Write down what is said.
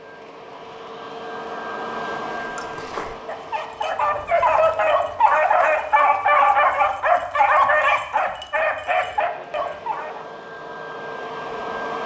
(no speech)